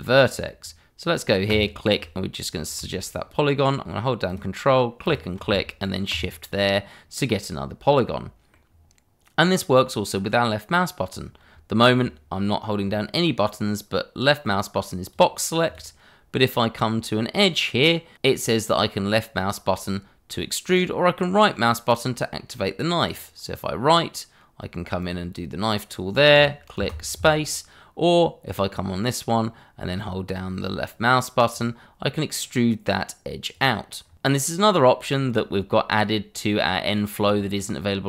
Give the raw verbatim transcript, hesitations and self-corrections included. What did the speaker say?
vertex. So let's go here, click, and we're just going to suggest that polygon. I'm going to hold down Control, click and click, and then Shift there to get another polygon. And this works also with our left mouse button. At the moment, I'm not holding down any buttons, but left mouse button is box select. But if I come to an edge here, it says that I can left mouse button to extrude, or I can right mouse button to activate the knife. So if I right, I can come in and do the knife tool there, click space. Or if I come on this one and then hold down the left mouse button, I can extrude that edge out. And this is another option that we've got added to our end flow that isn't available